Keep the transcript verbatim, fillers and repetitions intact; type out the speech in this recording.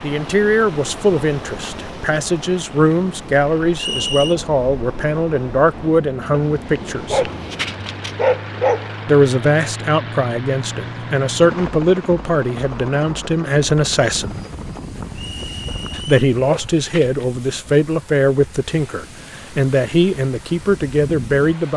The interior was full of interest. Passages, rooms, galleries, as well as hall were paneled in dark wood and hung with pictures. There was a vast outcry against it, and a certain political party had denounced him as an assassin. That he lost his head over this fatal affair with the tinker, and that he and the keeper together buried the body